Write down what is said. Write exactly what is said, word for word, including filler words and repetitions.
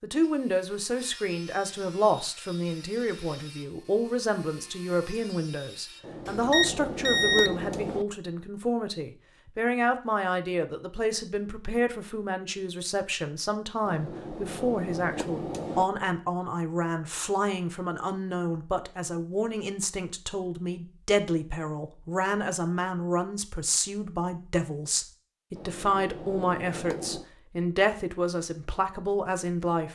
The two windows were so screened as to have lost, from the interior point of view, all resemblance to European windows, and the whole structure of the room had been altered in conformity, bearing out my idea that the place had been prepared for Fu Manchu's reception some time before his actual... On and on I ran, flying from an unknown, but, as a warning instinct told me, deadly peril, ran as a man runs pursued by devils. It defied all my efforts. In death it was as implacable as in life.